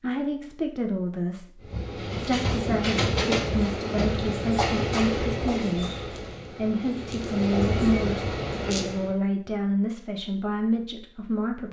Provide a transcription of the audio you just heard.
I had expected all this, just as I had expected Mr. Baker's husband from the proceedings, and his testimony ignored, being all laid down in this fashion by a midget of my